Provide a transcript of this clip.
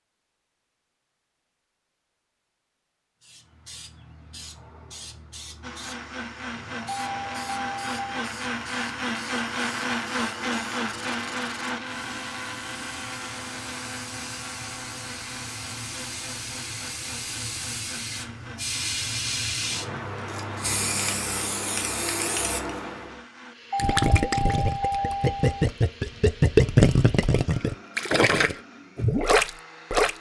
(no speech)